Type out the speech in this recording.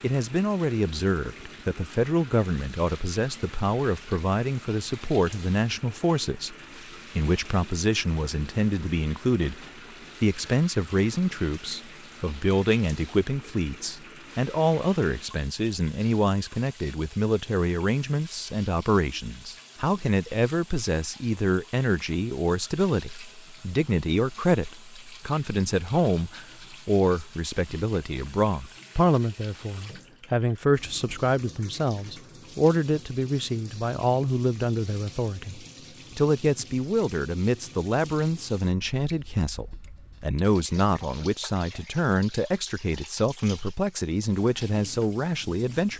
It has been already observed that the federal government ought to possess the power of providing for the support of the national forces, in which proposition was intended to be included the expense of raising troops, of building and equipping fleets, and all other expenses in any wise connected with military arrangements and operations. How can it ever possess either energy or stability, dignity or credit, confidence at home or respectability abroad? Parliament, therefore, having first subscribed it themselves, ordered it to be received by all who lived under their authority, till it gets bewildered amidst the labyrinths of an enchanted castle, and knows not on which side to turn to extricate itself from the perplexities into which it has so rashly adventured.